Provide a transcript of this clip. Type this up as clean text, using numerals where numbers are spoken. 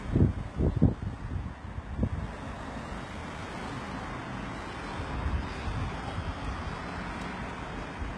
(no speech)